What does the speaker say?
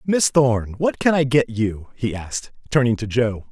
"Miss Thorne, what can I get you?" he asked, turning to Joe.